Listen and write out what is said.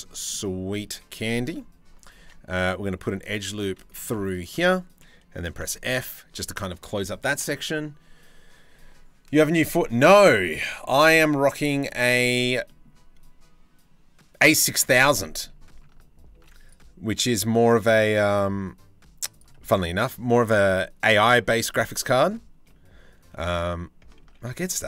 sweet candy. We're going to put an edge loop through here and then press F just to kind of close up that section. You have a new foot? No, I am rocking a A6000, which is more of a, funnily enough, more of a AI-based graphics card. I get stuff.